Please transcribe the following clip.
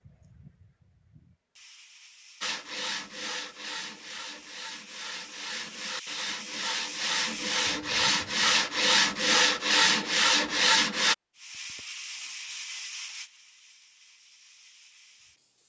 (no speech)